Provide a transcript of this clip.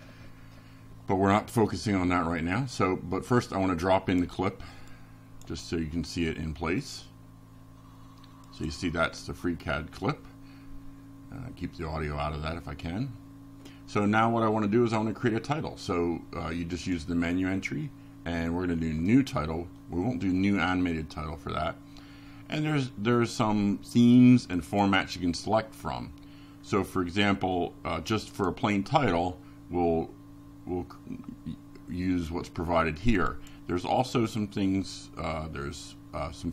But we're not focusing on that right now. But first I want to drop in the clip just so you can see it in place. So you see that's the FreeCAD clip. Keep the audio out of that if I can. So now what I want to do is I want to create a title. So you just use the menu entry, and we're going to do new title. We won't do new animated title for that. And there's some themes and formats you can select from. So for example, just for a plain title, we'll use what's provided here. There's also some things, there's some